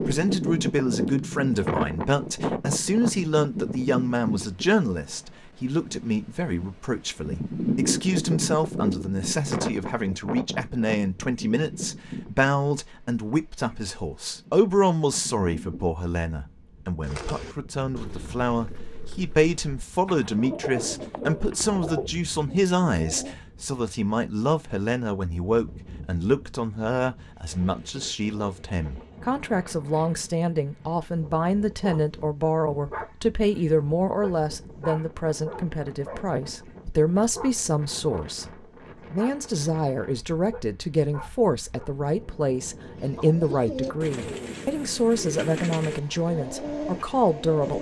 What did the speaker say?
presented Rouletabille as a good friend of mine, but as soon as he learnt that the young man was a journalist, he looked at me very reproachfully, excused himself under the necessity of having to reach Epinay in 20 minutes, bowed, and whipped up his horse. Oberon was sorry for poor Helena, and when Puck returned with the flower, he bade him follow Demetrius and put some of the juice on his eyes, so that he might love Helena when he woke and looked on her as much as she loved him. Contracts of long standing often bind the tenant or borrower to pay either more or less than the present competitive price. There must be some source. Man's desire is directed to getting force at the right place and in the right degree. Getting sources of economic enjoyments are called durable